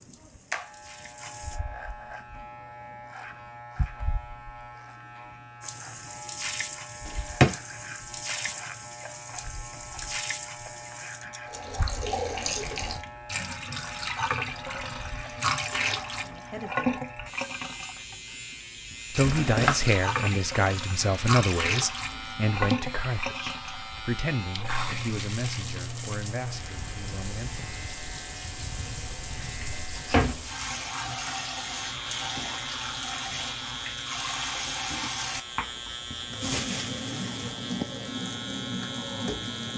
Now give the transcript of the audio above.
So he dyed his hair and disguised himself in other ways, and went to Carthage, pretending that he was a messenger or ambassador to the Roman Emperor.